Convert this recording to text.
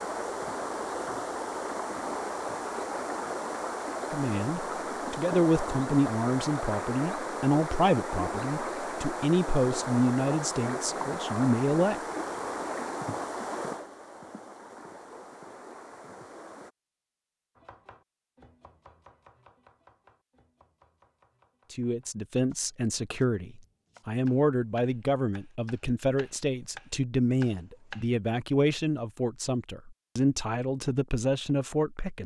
command, together with company arms and property, and all private property, to any post in the United States which you may elect. To its defense and security, I am ordered by the government of the Confederate States to demand the evacuation of Fort Sumter, is entitled to the possession of Fort Pickens,